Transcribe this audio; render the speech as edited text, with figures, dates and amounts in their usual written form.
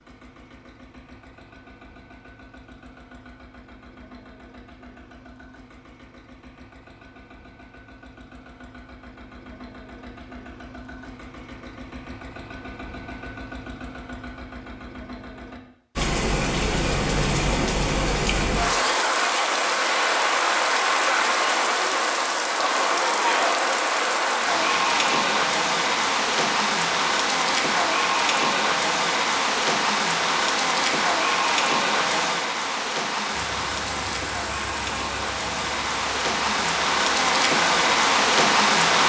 (no speech)